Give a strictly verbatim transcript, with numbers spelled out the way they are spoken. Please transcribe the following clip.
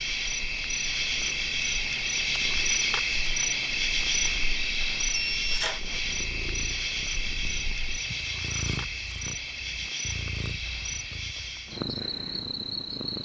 (no speech)